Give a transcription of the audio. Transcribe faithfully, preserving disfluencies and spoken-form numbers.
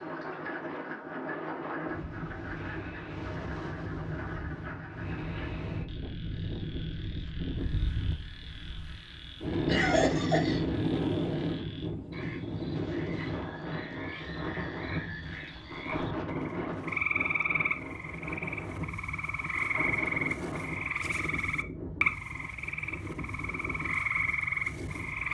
(no speech)